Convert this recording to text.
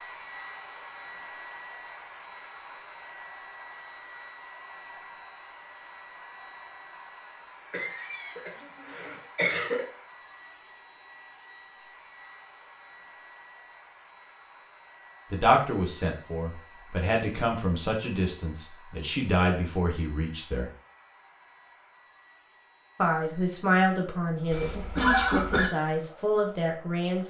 The doctor was sent for, but had to come from such a distance that she died before he reached there. 5, who smiled upon him, each with his eyes full of that grand